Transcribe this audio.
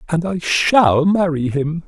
and I shall marry him.